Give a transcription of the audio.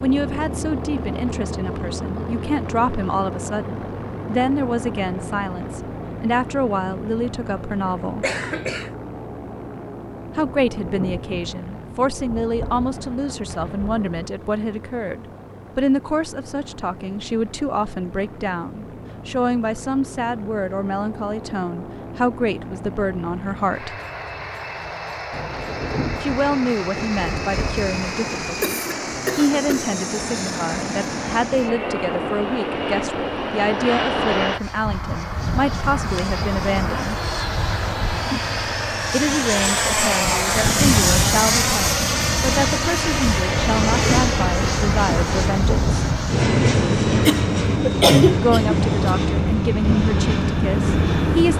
When you have had so deep an interest in a person, you can't drop him all of a sudden. Then there was again silence, and after a while Lily took up her novel. How great had been the occasion, forcing Lily almost to lose herself in wonderment at what had occurred. But in the course of such talking she would too often break down, showing by some sad word or melancholy tone how great was the burden on her heart. She well knew what he meant by the curing of difficulties. He had intended to signify that, had they lived together for a week at Guestwick, the idea of flitting from Allington might possibly have been abandoned. It is arranged, apparently, that singular shall be punished, but that the person injured shall not gratify his desire for vengeance. Going up to the doctor and giving him her cheek to kiss, "He is